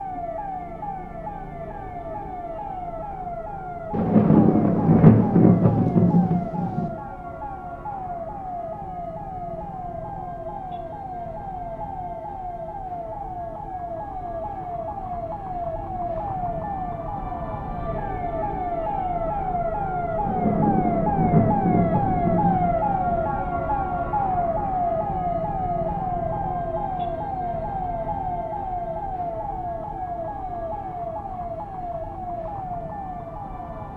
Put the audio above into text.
(no speech)